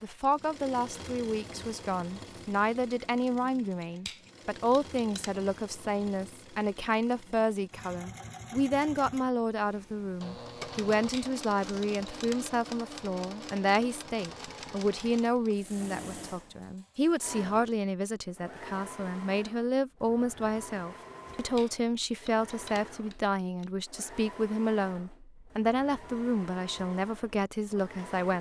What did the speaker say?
The fog of the last 3 weeks was gone, neither did any rhyme remain, but all things had a look of sameness and a kind of furzy colour. We then got my lord out of the room. He went into his library and threw himself on the floor, and there he stayed, and would hear no reason that would talk to him. He would see hardly any visitors at the castle, and made her live almost by herself. She told him she felt herself to be dying and wished to speak with him alone, and then I left the room, but I shall never forget his look as I went.